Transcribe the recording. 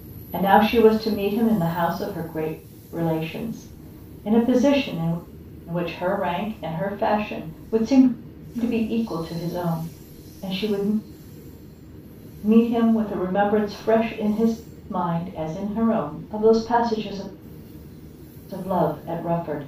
And now she was to meet him in the house of her great relations, in a position in which her rank and her fashion would seem to be equal to his own, and she would meet him with a remembrance fresh in his mind as in her own of those passages of love at Rufford,